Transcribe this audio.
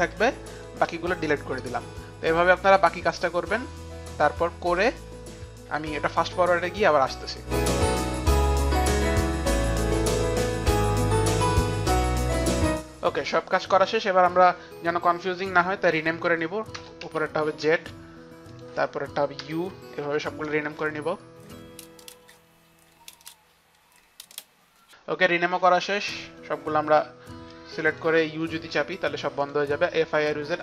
থাকবে, বাকিগুলো ডিলিট করে দিলাম। তো এভাবে আপনারা বাকি কাজটা করবেন। তারপর করে আমি এটা ফাস্ট ফরওয়ার্ডে গিয়ে আবার আসতেছি। ওকে, সব কাজ করা শেষ। এবার আমরা যেন কনফিউজিং না হয় তাই রিনেম করে নিব। উপরেরটা হবে জেড, তারপরেরটা হবে ইউ, এভাবে সবগুলো রিনেম করে নিব। ওকে, রিনেমও করা শেষ। সবগুলো আমরা সিলেক্ট করে ইউ যদি চাপি তাহলে সব বন্ধ হয়ে যাবে। FIRUZ